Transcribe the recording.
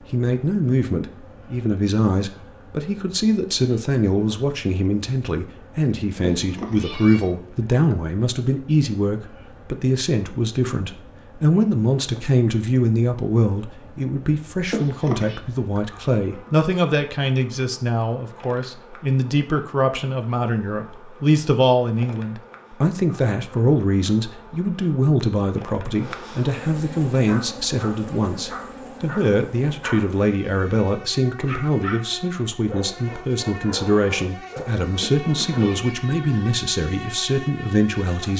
He made no movement, even of his eyes, but he could see that Sir Nathaniel was watching him intently, and, he fancied, with approval. The downway must have been easy work, but the ascent was different, and when the monster came to view in the upper world, it would be fresh from contact with the white clay. Nothing of that kind exists now, of course, in the deeper corruption of modern Europe, least of all in England. I think that, for all reasons, you would do well to buy the property, and to have the conveyance settled at once. To her, the attitude of Lady Arabella seemed compounded of social sweetness and personal consideration. To Adam, certain signals which may be necessary if certain eventualities